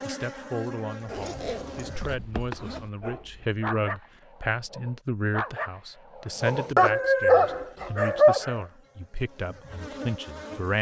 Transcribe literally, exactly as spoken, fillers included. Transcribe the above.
He stepped forward along the hall, his tread noiseless on the rich, heavy rug, passed into the rear of the house, descended the back stairs, and reached the cellar. You picked up on Clinch's veranda.